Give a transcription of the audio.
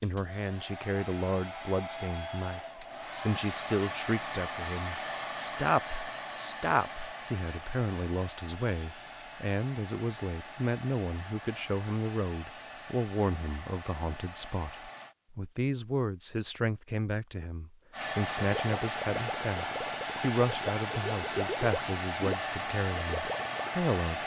In her hand she carried a large blood-stained knife, and she still shrieked after him. "Stop! Stop!" He had apparently lost his way, and, as it was late, met no one who could show him the road, or warn him of the haunted spot. With these words his strength came back to him, and snatching up his hat and staff, he rushed out of the house as fast as his legs could carry him. "Hang a lug!"